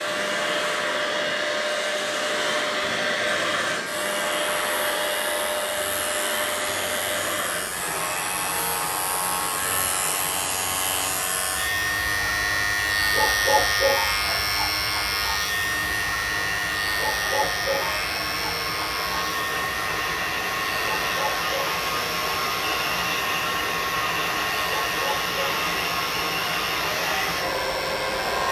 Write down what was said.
(no speech)